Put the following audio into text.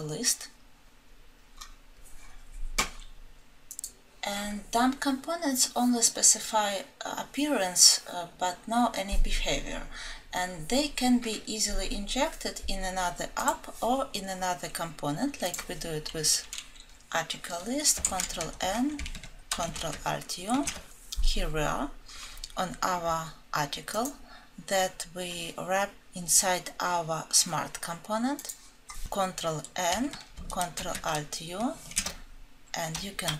list and dump components only specify appearance but not any behavior, and they can be easily injected in another app or in another component, like we do it with article list. Ctrl-N, Ctrl-Alt-U. Here we are on our article that we wrap inside our smart component. Ctrl-N, Ctrl-Alt-U, and you can